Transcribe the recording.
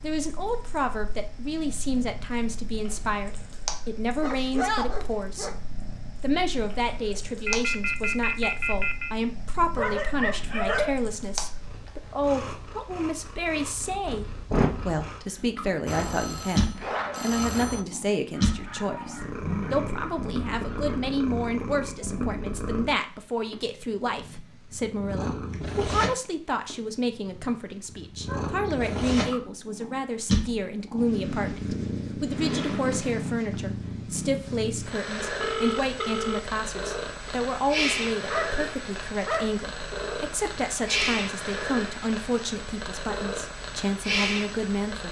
There is an old proverb that really seems at times to be inspired. It never rains, but it pours. The measure of that day's tribulations was not yet full. I am properly punished for my carelessness. But oh, what will Miss Barry say? Well, to speak fairly, I thought you had, and I have nothing to say against your choice. You'll probably have a good many more and worse disappointments than that before you get through life, said Marilla, who honestly thought she was making a comforting speech. The parlor at Green Gables was a rather severe and gloomy apartment, with rigid horsehair furniture, stiff lace curtains, and white antimacassars that were always laid at a perfectly correct angle, except at such times as they clung to unfortunate people's buttons. Chance of having a good man for